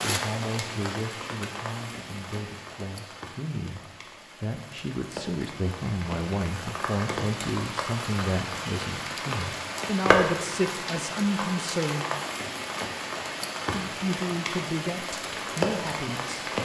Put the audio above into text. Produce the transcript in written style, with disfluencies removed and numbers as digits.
and how most we wish she would come to invade class to me, that she would seriously harm my wife, of course, or do something that isn't true. And I would sit as unconcerned. If you could beget no happiness.